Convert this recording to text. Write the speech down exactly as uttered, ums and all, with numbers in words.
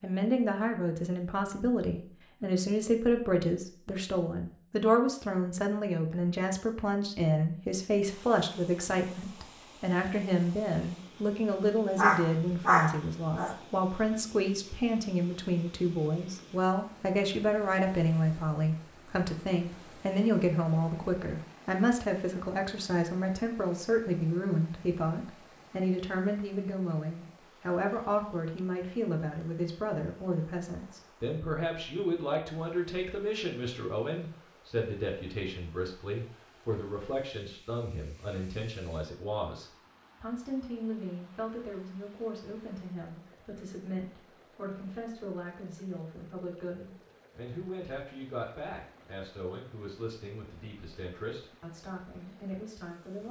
and mending the high roads is an impossibility, and as soon as they put up bridges they're stolen." The door was thrown suddenly open, and Jasper plunged in, his face flushed with excitement, and after him Ben, looking a little as he did when Phronsie was lost, while Prince squeezed panting in between the two boys. "Well, I guess you better ride up anyway, Polly, come to think, and then you'll get home all the quicker. I must have physical exercise or my temper'll certainly be ruined," he thought, and he determined he would go mowing, however awkward he might feel about it with his brother or the peasants. "Then perhaps you would like to undertake the mission, Mister Owen," said the deputation briskly, for the reflection stung him, unintentional as it was. Constantine Levin felt that there was no course open to him but to submit, or to confess to a lack of zeal for the public good. "And who went after you got back?" asked Owen, who was listening with the deepest interest. "Not stopping, and it was time for the